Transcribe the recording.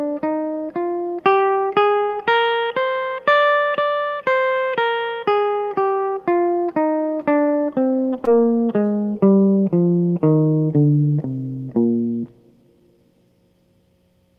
(no speech)